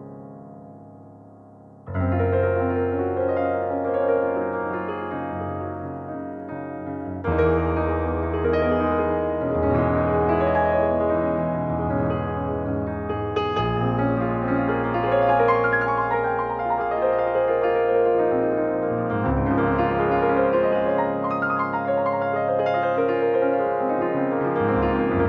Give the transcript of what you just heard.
(no speech)